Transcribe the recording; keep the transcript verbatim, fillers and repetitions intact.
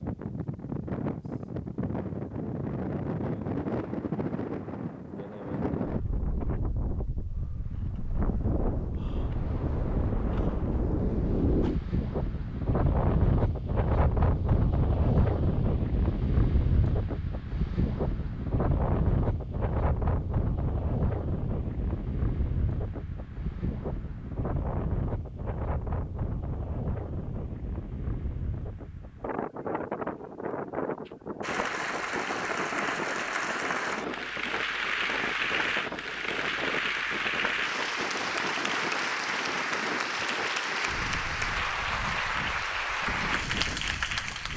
(no speech)